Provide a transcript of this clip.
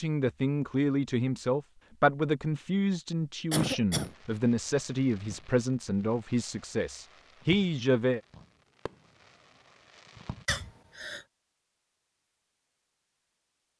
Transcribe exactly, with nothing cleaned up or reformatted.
the thing clearly to himself, but with a confused intuition of the necessity of his presence and of his success. He, Javert...